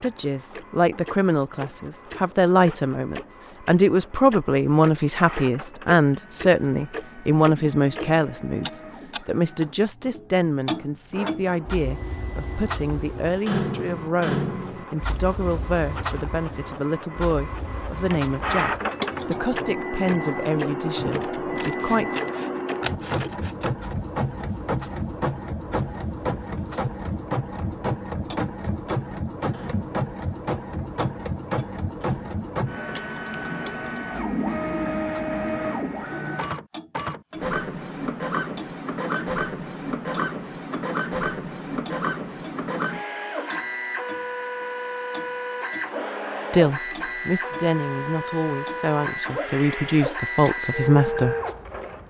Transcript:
Judges, like the criminal classes, have their lighter moments, and it was probably in one of his happiest, and, certainly, in one of his most careless moods, that Mr. Justice Denman conceived the idea of putting the early history of Rome into doggerel verse for the benefit of a little boy of the name of Jack. The caustic pens of erudition is quite Still, Mr. Denning is not always so anxious to reproduce the faults of his master.